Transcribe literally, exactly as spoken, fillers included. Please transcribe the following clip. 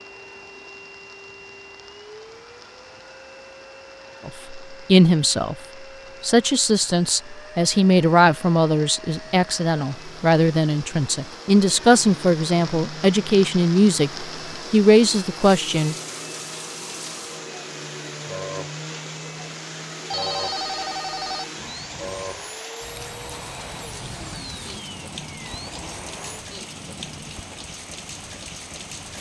in himself. Such assistance as he may derive from others is accidental rather than intrinsic. In discussing, for example, education in music, he raises the question,